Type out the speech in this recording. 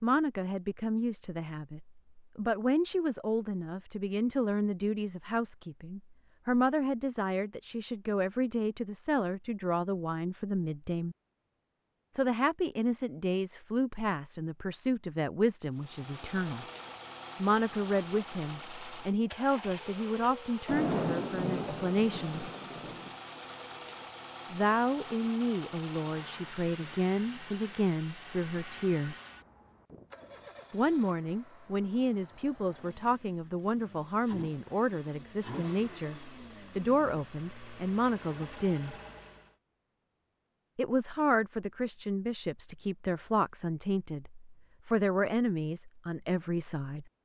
Monica had become used to the habit, but when she was old enough to begin to learn the duties of housekeeping, her mother had desired that she should go every day to the cellar to draw the wine for the midday meal. So the happy, innocent days flew past in the pursuit of that wisdom which is eternal. Monica read with him, and he tells us that he would often turn to her for an explanation. "Thou in me, O Lord," she prayed again and again through her tears. One morning, when he and his pupils were talking of the wonderful harmony and order that exists in nature, the door opened and Monica looked in. It was hard for the Christian bishops to keep their flocks untainted, for there were enemies on every side.